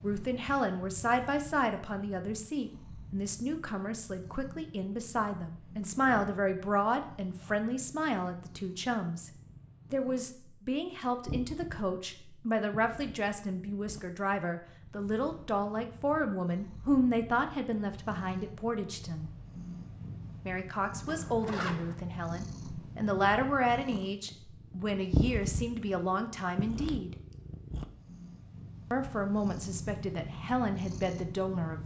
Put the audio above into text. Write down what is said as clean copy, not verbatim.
Ruth and Helen were side by side upon the other seat, and this newcomer slid quickly in beside them and smiled a very broad and friendly smile at the two chums. There was being helped into the coach by the roughly dressed and bewhiskered driver, the little doll-like foreign woman whom they thought had been left behind at Portageton. Mary Cox was older than Ruth and Helen, and the latter were at an age when a year seemed to be a long time indeed. For a moment suspected that Helen had been the donor of